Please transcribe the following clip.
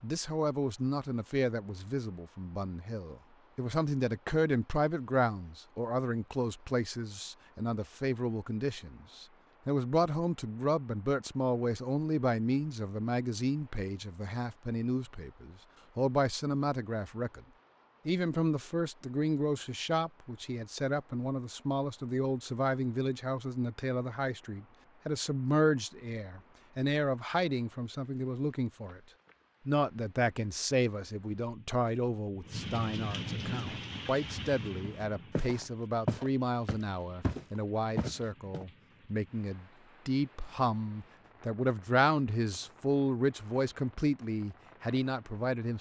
This, however, was not an affair that was visible from Bun Hill. It was something that occurred in private grounds or other enclosed places and under favorable conditions. It was brought home to Grubb and Bert Smallways only by means of the magazine page of the halfpenny newspapers or by cinematograph record. Even from the first, the greengrocer's shop, which he had set up in one of the smallest of the old surviving village houses in the tail of the high street, had a submerged air, an air of hiding from something that was looking for it. Not that can save us if we don't tide over with Steinard's account. Quite steadily, at a pace of about 3 miles an hour, in a wide circle, making a deep hum that would have drowned his full, rich voice completely had he not provided himself